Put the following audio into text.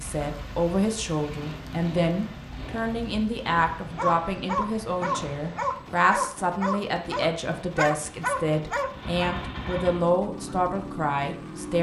said over his shoulder, and then, turning in the act of dropping into his own chair, grasped suddenly at the edge of the desk instead, and, with a low, startled cry, stared